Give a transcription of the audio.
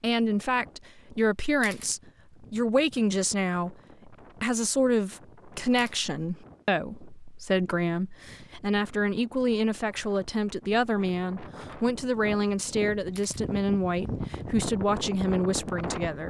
And in fact, your appearance, your waking just now, has a sort of connection. Oh, said Graham, and after an equally ineffectual attempt at the other man, went to the railing and stared at the distant men in white, who stood watching him and whispering together.